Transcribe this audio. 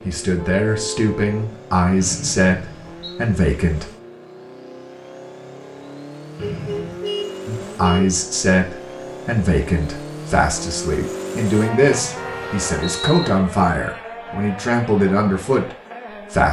He stood there, stooping, eyes set and vacant. Eyes set and vacant, fast asleep. In doing this, he set his coat on fire when he trampled it underfoot.